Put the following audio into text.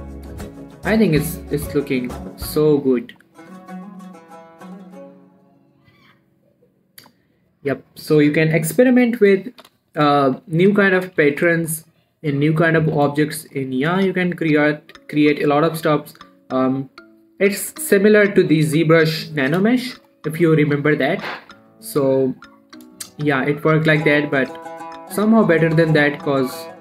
I think it's looking so good. Yep, so you can experiment with new kind of patterns and new kind of objects in you can create a lot of stuff. It's similar to the ZBrush Nano Mesh, if you remember that. So yeah, it worked like that, but somehow better than that, because